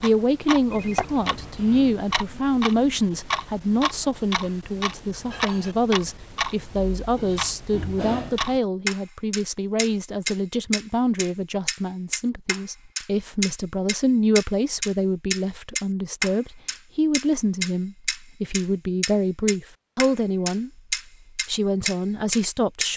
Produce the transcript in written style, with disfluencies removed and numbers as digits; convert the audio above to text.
The awakening of his heart to new and profound emotions had not softened him towards the sufferings of others, if those others stood without the pale he had previously raised as the legitimate boundary of a just man's sympathies. If Mr. Brotherson knew a place where they would be left undisturbed, he would listen to him, if he would be very brief. "Told anyone?" she went on, as he stopped